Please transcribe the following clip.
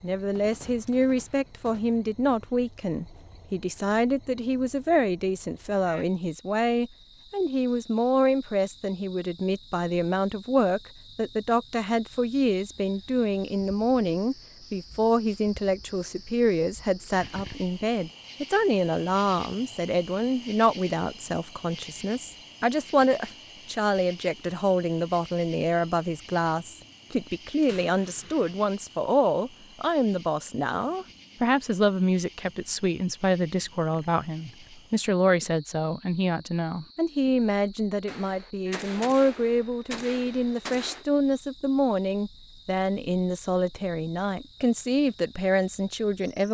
Nevertheless, his new respect for him did not weaken. He decided that he was a very decent fellow in his way, and he was more impressed than he would admit by the amount of work that the doctor had for years been doing in the morning before his intellectual superiors had sat up in bed. "It's only an alarm," said Edwin, not without self-consciousness. "I just wanted..." Charlie objected, holding the bottle in the air above his glass. "It be clearly understood once for all. I'm the boss now." Perhaps his love of music kept it sweet in spite of the discord all about him. Mr. Lorry said so, and he ought to know. And he imagined that it might be even more agreeable to read in the fresh stillness of the morning than in the solitary night. Conceived that parents and children ever